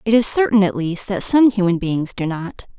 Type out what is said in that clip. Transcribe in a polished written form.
It is certain, at least, that some human beings do not.